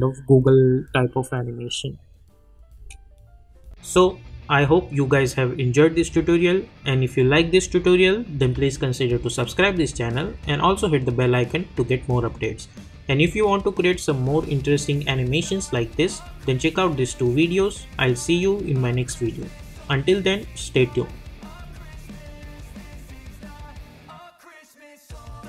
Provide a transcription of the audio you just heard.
Google type of animation. So I hope you guys have enjoyed this tutorial, and if you like this tutorial then please consider to subscribe this channel and also hit the bell icon to get more updates. And if you want to create some more interesting animations like this, then check out these 2 videos. I'll see you in my next video. Until then, stay tuned.